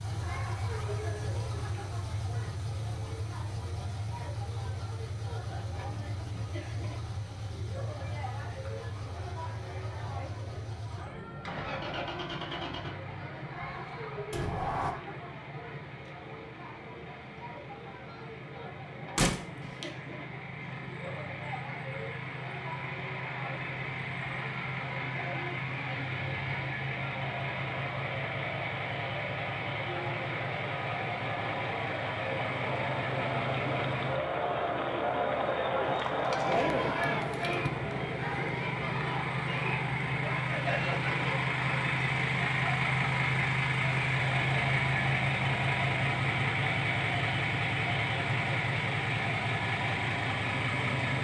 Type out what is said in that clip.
(no speech)